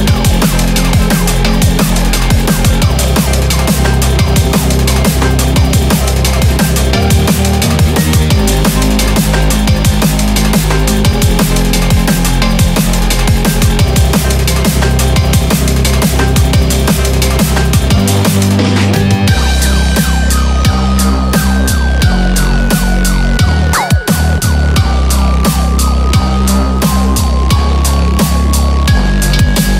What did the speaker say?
(no speech)